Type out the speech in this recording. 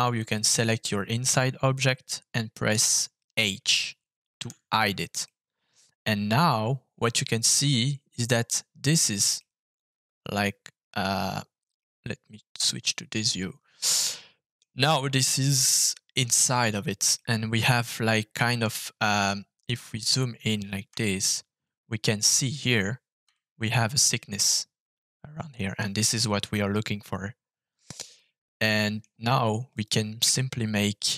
Now you can select your inside object and press H to hide it. And now what you can see is that this is like, let me switch to this view. Now this is inside of it, and we have like kind of, if we zoom in like this, we can see here, we have a thickness around here, and this is what we are looking for. And now we can simply make